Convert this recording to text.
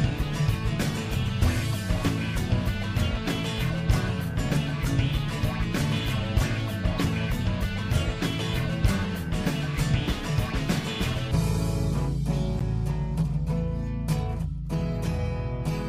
(no speech)